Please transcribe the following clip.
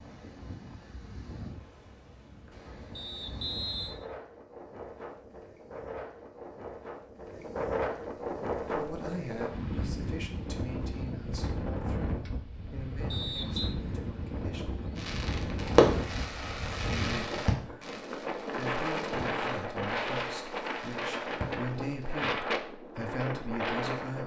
For what I have is sufficient to maintain us all through in a manner excellent to our condition. Amen. Therefore I fled on the coast, which, when day appeared, I found to be a desert island,